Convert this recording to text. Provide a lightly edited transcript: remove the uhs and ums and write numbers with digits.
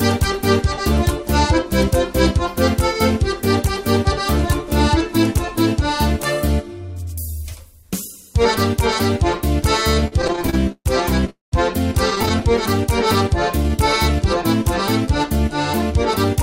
(no speech)